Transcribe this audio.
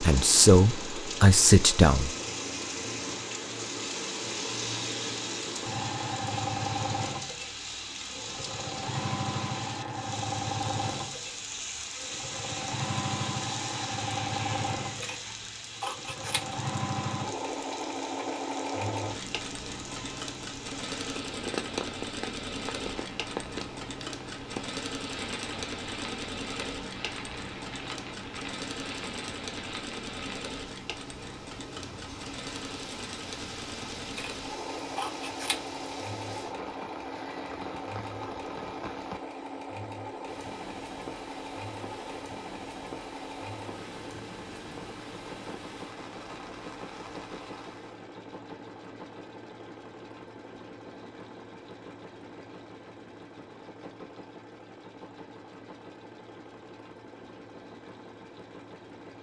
And so I sit down.